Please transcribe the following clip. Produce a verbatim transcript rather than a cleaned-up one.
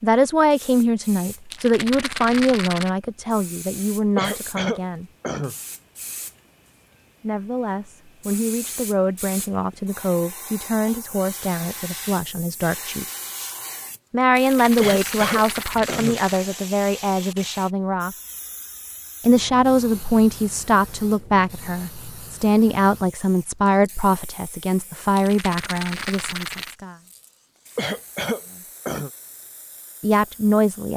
That is why I came here tonight, so that you would find me alone and I could tell you that you were not to come again. Nevertheless, when he reached the road branching off to the cove, he turned his horse down it with a flush on his dark cheek. Marion led the way to a house apart from the others at the very edge of the shelving rock. In the shadows of the point he stopped to look back at her, standing out like some inspired prophetess against the fiery background of the sunset sky. Yapped noisily